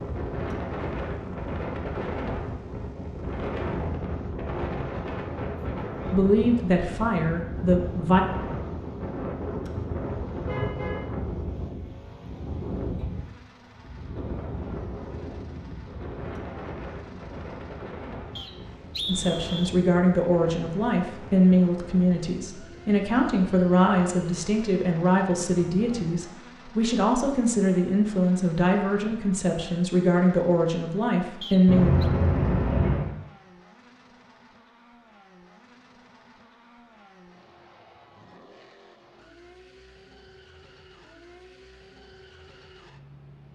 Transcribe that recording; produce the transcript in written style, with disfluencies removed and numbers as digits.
Believed that fire, conceptions regarding the origin of life in mingled communities. In accounting for the rise of distinctive and rival city deities, we should also consider the influence of divergent conceptions regarding the origin of life in mingled.